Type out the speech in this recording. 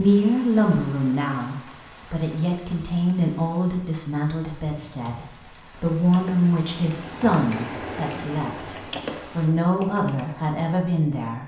Mere lumber room now, but it yet contained an old dismantled bedstead, the one on which his son had slept, for no other had ever been there.